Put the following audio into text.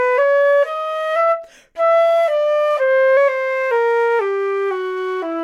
(no speech)